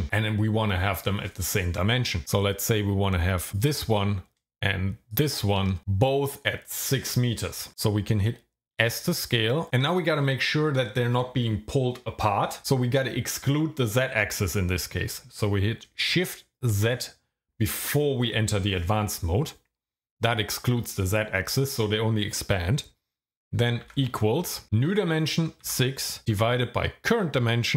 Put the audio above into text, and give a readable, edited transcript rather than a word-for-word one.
and we want to have them at the same dimension. So let's say we want to have this one and this one both at 6 meters. So we can hit S to scale, and now we got to make sure that they're not being pulled apart. So we got to exclude the Z-axis in this case. So we hit Shift Z before we enter the advanced mode. That excludes the Z-axis, so they only expand. Then equals new dimension 6 divided by current dimension